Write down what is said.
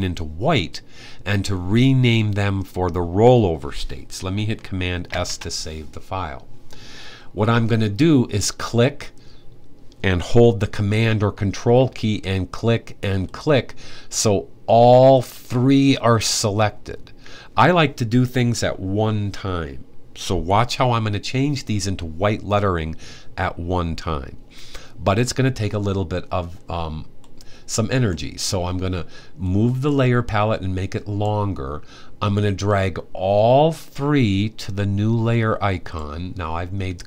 into white and to rename them for the rollover states. Let me hit Command S to save the file. What I'm going to do is click and hold the Command or Control key and click so all three are selected. I like to do things at one time. So watch how I'm going to change these into white lettering at one time. But it's going to take a little bit of some energy. So I'm going to move the layer palette and make it longer. I'm going to drag all three to the new layer icon. Now I've made